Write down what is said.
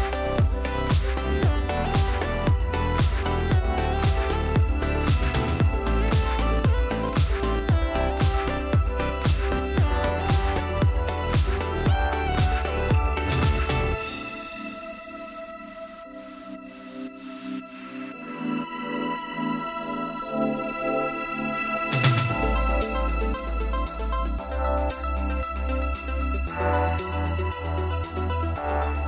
(no speech)